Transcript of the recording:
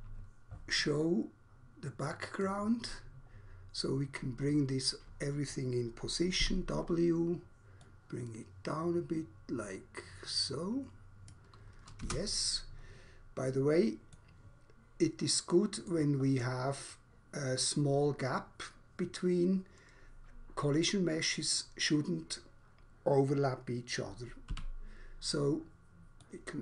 show the background, so we can bring this everything in position. W, bring it down a bit like so. Yes. By the way, it is good when we have a small gap between collision meshes, shouldn't overlap each other. So we can